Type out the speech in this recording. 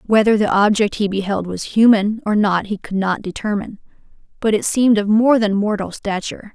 Whether the object he beheld was human or not he could not determine, but it seemed of more than mortal stature.